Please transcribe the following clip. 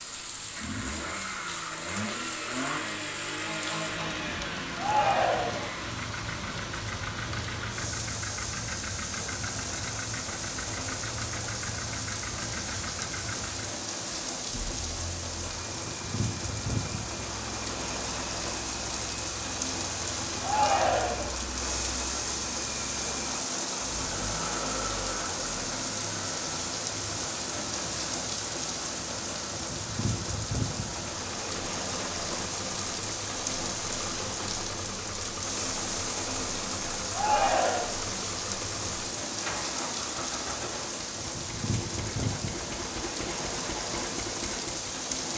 (no speech)